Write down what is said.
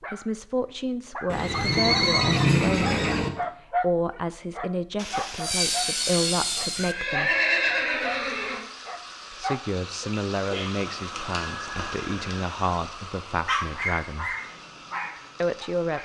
His misfortunes were as proverbial as his own, or as his energetic complaints of ill luck could make them. Sigurd similarly makes his plans after eating the heart of the Fafnir dragon. Go at your